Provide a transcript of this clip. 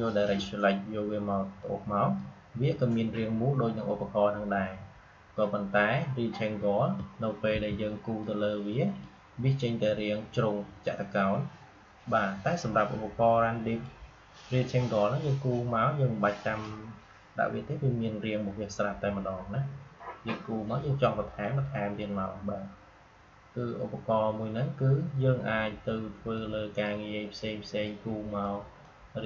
vô direction lệch vô về màu ốp máu viết có miền riêng mũ đôi những ốp kho thằng này có bàn tay đi tranh gõ đầu về để dừng cu từ lơ viết trên tờ riêng trùng chặt cáo bà tái sầm đạp ốp kho ran đi riêng tranh gõ nó như cu máu dừng 300 đã viết tiếp miền riêng một việc sạp tại mặt đòn đấy việc cu máu dừng chọn một tháng tiền màu bà cứ ốp kho mùi nắng cứ dương ai từ vừa lơ càng nghe xem cu màu